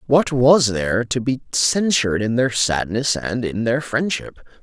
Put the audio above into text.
What was there to be censured in their sadness and in their friendship?